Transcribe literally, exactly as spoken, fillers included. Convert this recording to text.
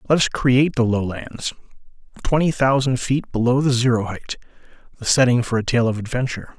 Let us create the lowlands, twenty thousand feet below the zero height, the setting for a tale of adventure.